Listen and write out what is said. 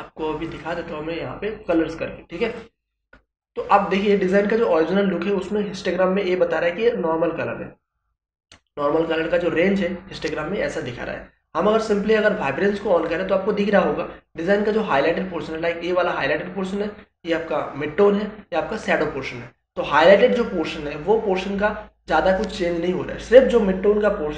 आपको अभी दिखा देता हूँ मैं यहाँ पे कलर्स करके, ठीक है। तो आप देखिए डिज़ाइन का जो ओरिजिनल लुक है उसमें हिस्टोग्राम में ये बता रहा है कि ये नॉर्मल कलर है, नॉर्मल कलर का जो रेंज है हिस्टोग्राम में ऐसा दिखा रहा है। हम अगर सिंपली अगर वाइब्रेंस को ऑन करें तो आपको दिख रहा होगा डिज़ाइन का जो हाईलाइटेड पोर्शन है, लाइक ये वाला हाईलाइटेड पोर्शन है, ये आपका मिड टोन है, ये आपका शैडो पोर्शन है। तो हाईलाइटेड जो पोर्शन है वो पोर्शन का ज़्यादा कुछ चेंज नहीं हो रहा है, सिर्फ जो मिड टोन का पोर्शन